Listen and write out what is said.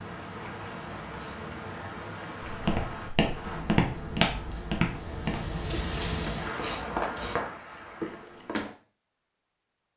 (no speech)